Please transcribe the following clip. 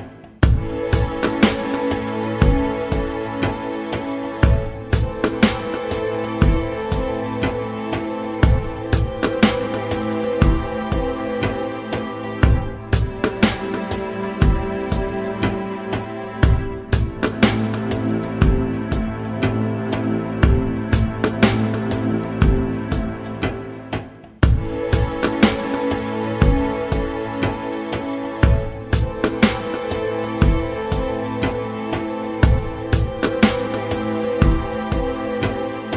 (no speech)